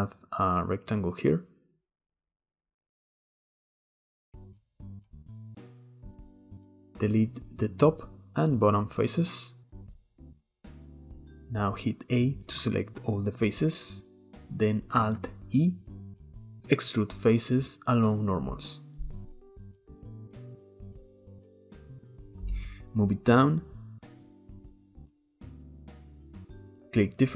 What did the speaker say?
a rectangle here. Delete the top and bottom faces. Now hit A to select all the faces, then Alt E, extrude faces along normals. Move it down, click different.